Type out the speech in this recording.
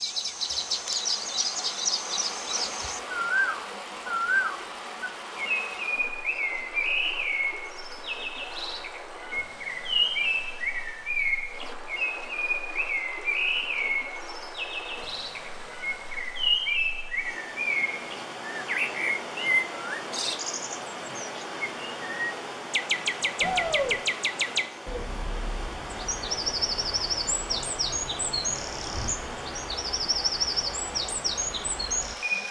(no speech)